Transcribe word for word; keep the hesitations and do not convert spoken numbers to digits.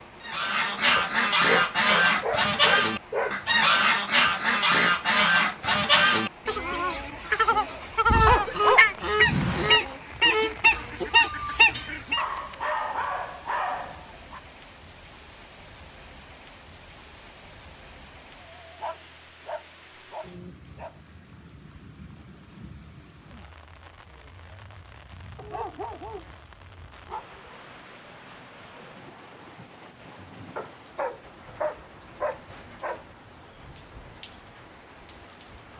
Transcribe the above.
(no speech)